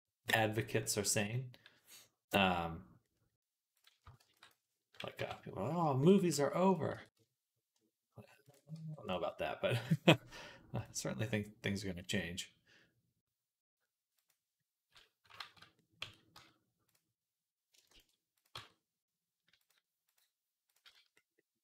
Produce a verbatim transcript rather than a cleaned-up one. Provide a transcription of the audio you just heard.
advocates are saying. Um, like, uh, people, oh, movies are over. I don't know about that, but I certainly think things are going to change.